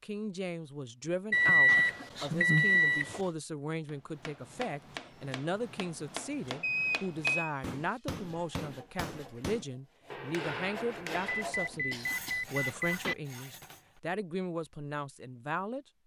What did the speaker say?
King James was driven out of his kingdom before this arrangement could take effect, and another king succeeded who desired not the promotion of the Catholic religion, neither hankered after subsidies, whether French or English. That agreement was pronounced invalid